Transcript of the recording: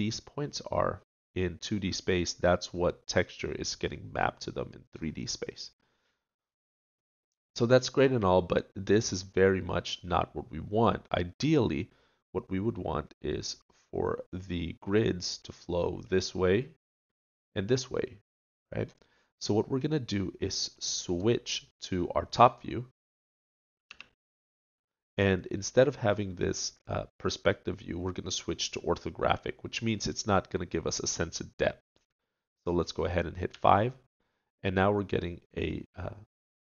these points are in 2D space, that's what texture is getting mapped to them in 3D space. So that's great and all, but this is very much not what we want. Ideally, what we would want is for the grids to flow this way and this way, right? So what we're going to do is switch to our top view. And instead of having this perspective view, we're going to switch to orthographic, which means it's not going to give us a sense of depth. So let's go ahead and hit 5. And now we're getting a